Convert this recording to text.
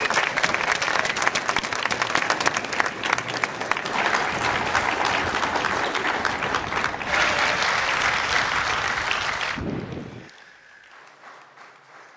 (no speech)